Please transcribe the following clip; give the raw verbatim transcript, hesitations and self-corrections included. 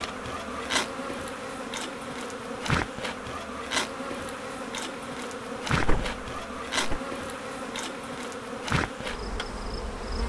(no speech)